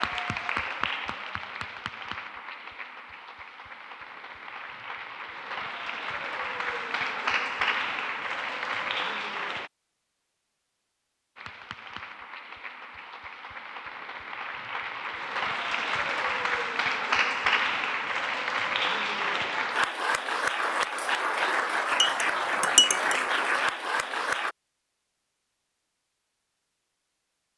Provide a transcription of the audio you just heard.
(no speech)